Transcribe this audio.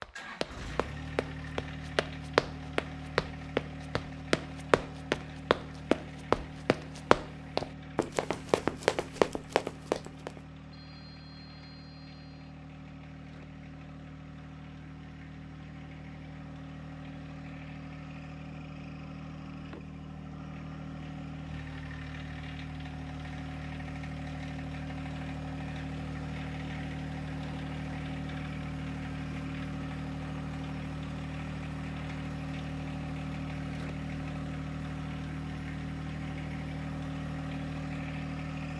(no speech)